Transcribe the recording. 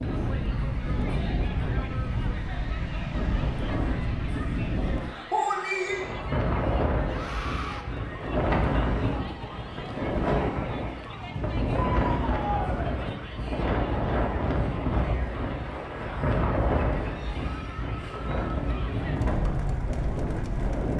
(no speech)